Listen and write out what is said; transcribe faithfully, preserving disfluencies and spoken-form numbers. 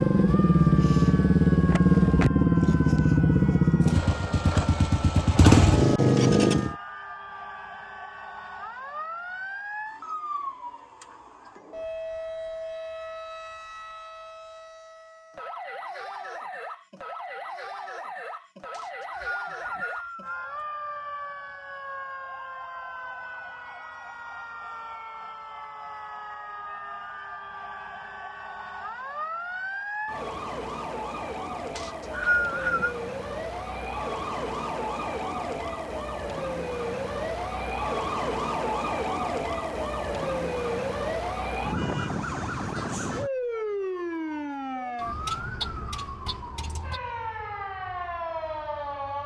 (no speech)